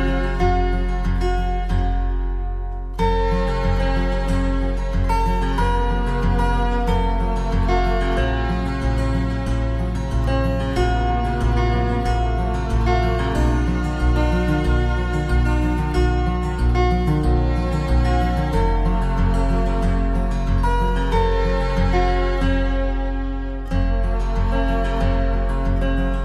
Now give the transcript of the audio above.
(no speech)